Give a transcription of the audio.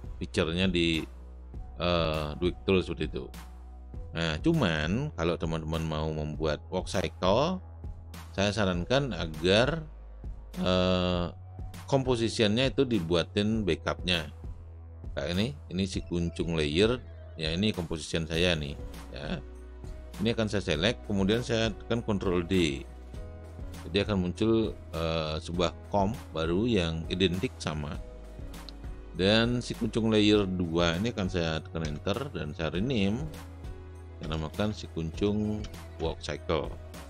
feature-nya di Dwiktool seperti itu. Nah, cuman kalau teman-teman mau membuat walk cycle, saya sarankan agar composition-nya itu dibuatin backupnya. Kayak ini si kuncung layer, ya ini composition saya nih, ya. Ini akan saya select, kemudian saya tekan Ctrl D. Jadi akan muncul sebuah comp baru yang identik sama. Dan si kuncung layer 2 ini akan saya tekan enter dan saya rename, saya namakan si kuncung walk cycle.